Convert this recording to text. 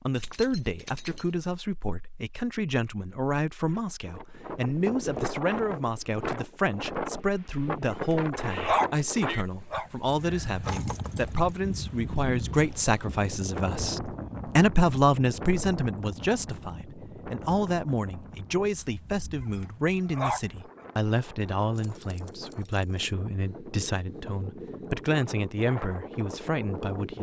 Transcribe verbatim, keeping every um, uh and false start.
On the third day after Kutuzov's report, a country gentleman arrived from Moscow, and news of the surrender of Moscow to the French spread through the whole town. "I see, Colonel, from all that is happening, that Providence requires great sacrifices of us." Anna Pavlovna's presentiment was justified, and all that morning a joyously festive mood reigned in the city. "I left it all in flames," replied Michaud in a decided tone, but glancing at the Emperor he was frightened by what he